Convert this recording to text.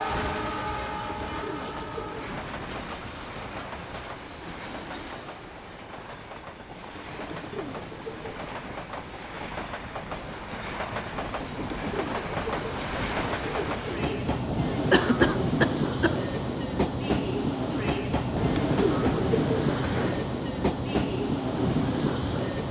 (no speech)